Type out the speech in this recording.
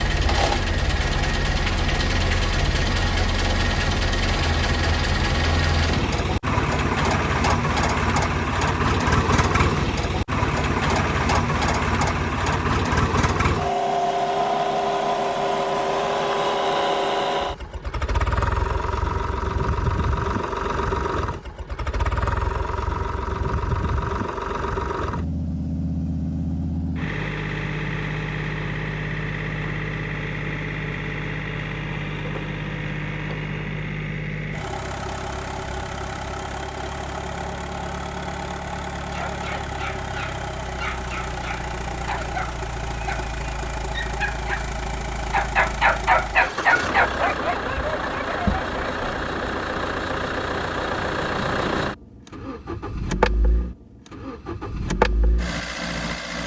(no speech)